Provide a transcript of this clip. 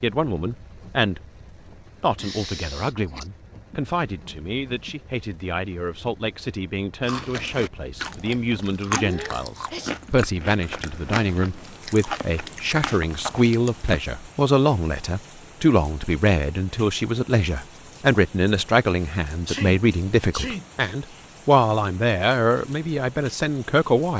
Yet one woman, and not an altogether ugly one, confided to me that she hated the idea of Salt Lake City being turned into a showplace for the amusement of the Gentiles. Percy vanished into the dining room with a shattering squeal of pleasure. It was a long letter, too long to be read until she was at leisure, and written in a straggling hand that made reading difficult. And while I'm there, maybe I'd better send Kirk a wire.